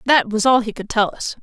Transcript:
That was all he could tell us.